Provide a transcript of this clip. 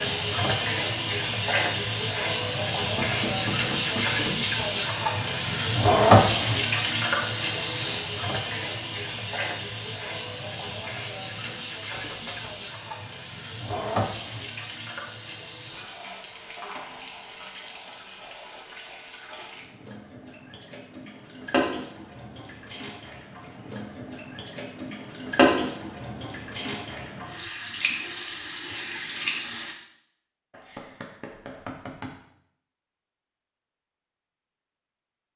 (no speech)